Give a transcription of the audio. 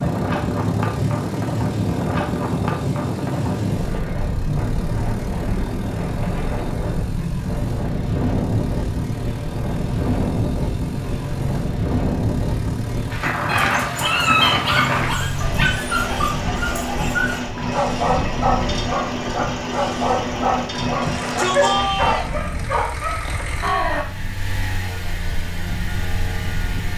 (no speech)